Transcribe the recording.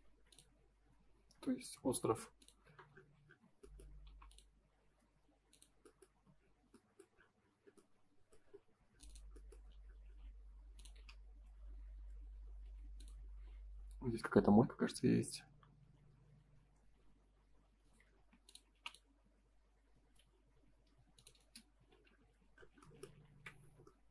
То есть остров здесь какая-то мойка, кажется, есть.